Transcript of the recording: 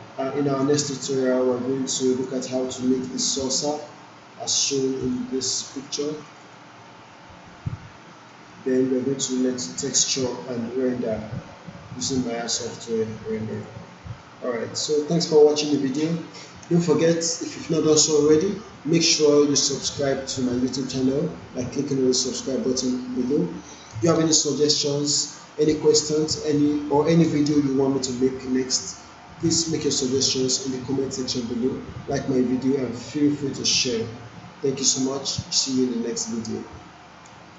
In our next tutorial, we're going to look at how to make a saucer as shown in this picture. Then we're going to learn to texture and render using Maya Software Render. Alright, so thanks for watching the video. Don't forget, if you've not done so already, make sure you subscribe to my YouTube channel by clicking on the subscribe button below. If you have any suggestions, any questions, any video you want me to make next, please make your suggestions in the comment section below. Like my video and feel free to share. Thank you so much. See you in the next video.